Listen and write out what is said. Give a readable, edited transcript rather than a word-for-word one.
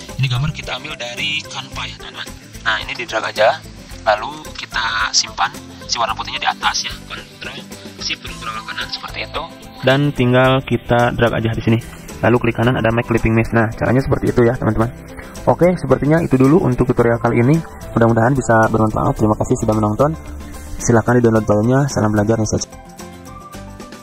Ini gambar kita ambil dari Canva ya teman-teman. Nah ini di drag aja, lalu kita simpan si warna putihnya di atas ya, Ctrl Shift turun ke kanan seperti itu, dan tinggal kita drag aja di sini. Lalu klik kanan ada make clipping mesh. Nah caranya seperti itu ya teman-teman. Oke, sepertinya itu dulu untuk tutorial kali ini. Mudah-mudahan bisa bermanfaat. Terima kasih sudah menonton. Silahkan di download filenya. Salam belajar.